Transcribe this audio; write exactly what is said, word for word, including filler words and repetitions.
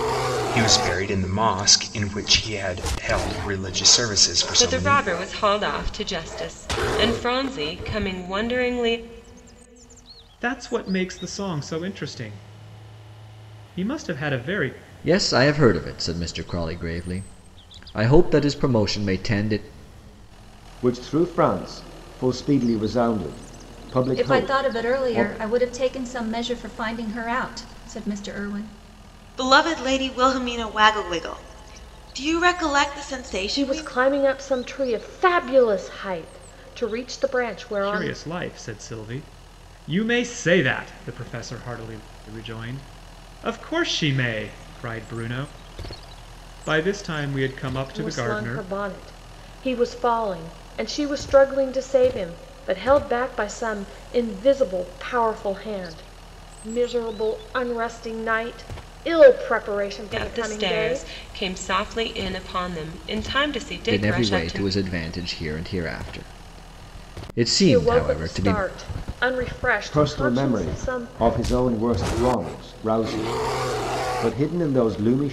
He was buried in the mosque in which he had held religious services for so many years. So the robber was hauled off to justice, and Phronsie, coming wonderingly... That's what makes the song so interesting. He must have had a very... Yes, I have heard of it, said Mister Crawley gravely. I hope that his promotion may tend it... Which through France full speedily resounded. Public if hope. I thought of it earlier, what? I would have taken some measure for finding her out, said Mister Irwin. Beloved Lady Wilhelmina Waggle-Wiggle, do you recollect the sensation? She was we... climbing up some tree of fabulous height to reach the branch whereon... Curious life, said Sylvie. You may say that, the professor heartily rejoined. Of course she may, cried Bruno. By this time we had come up to the gardener. Her bonnet. He was falling, and she was struggling to save him, but held back by some invisible, powerful hand. Miserable, unresting night, ill preparation for the coming day. The stairs came softly in upon them, in time to see Dick rush up to... In every way to his advantage here and hereafter. It seemed, however, to be... unrefreshed, personal memory of his own worst wrongs roused him, but hidden in those gloomy